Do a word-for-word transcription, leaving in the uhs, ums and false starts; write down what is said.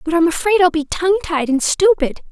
but I'm afraid I'll be tongue-tied and stupid.